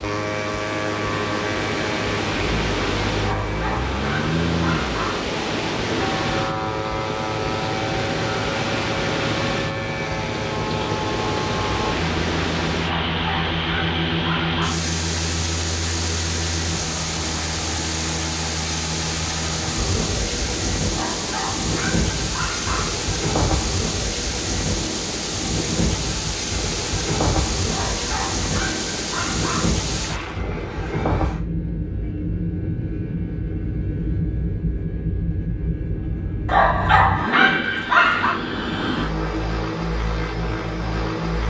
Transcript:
(no speech)